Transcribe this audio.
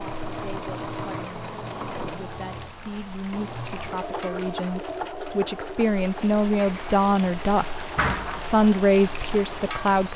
David studying with that speed unique to tropical regions, which experience no real dawn or dusk. The sun's rays pierce the cloud